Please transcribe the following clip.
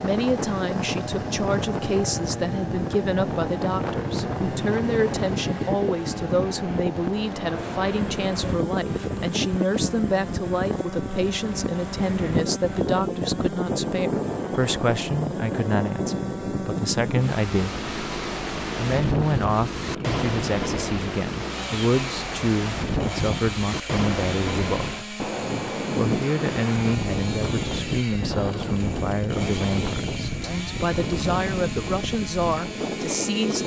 Many a time she took charge of cases that had been given up by the doctors, who turned their attention always to those whom they believed had a fighting chance for life, and she nursed them back to life with a patience and a tenderness that the doctors could not spare. First question I could not answer, but the second I did. And then he went off into his ecstasies again. The woods, too, had suffered much from the batteries above, for here the enemy had endeavored to screen themselves from the fire of the ramparts, and by the desire of the Russian Tsar to seize